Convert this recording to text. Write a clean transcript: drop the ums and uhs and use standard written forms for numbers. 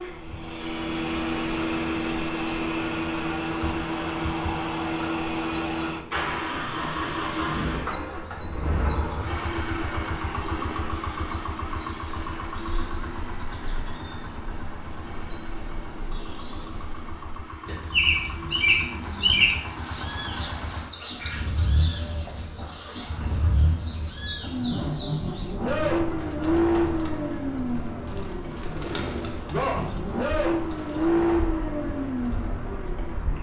Go! Go!